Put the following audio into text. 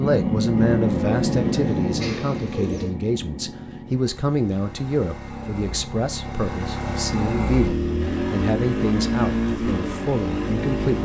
Lake was a man of vast activities and complicated engagements. He was coming now to Europe for the express purpose of seeing Viva and having things out with her fully and completely.